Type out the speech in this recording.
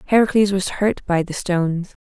Heracles was hurt by the stones.